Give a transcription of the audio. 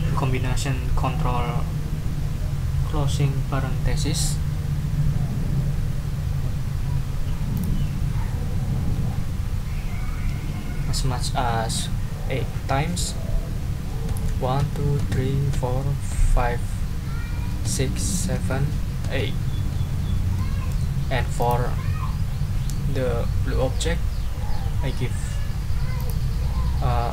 combination control closing parenthesis as much as 8 times. 1, 2, 3, 4, 5, 6, 7, 8. And for the blue object, I give